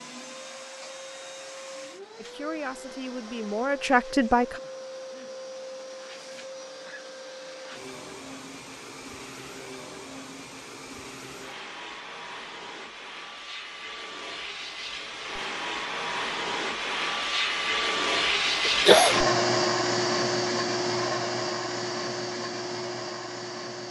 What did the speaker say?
The curiosity would be more attracted by